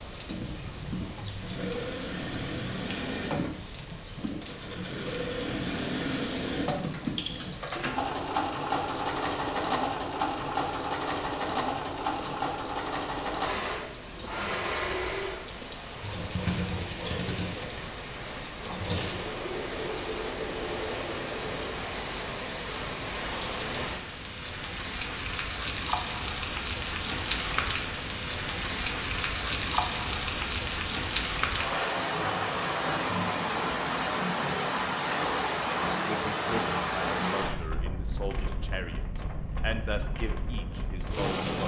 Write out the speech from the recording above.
With the quick and motor in the soldier's chariot, and thus give each his own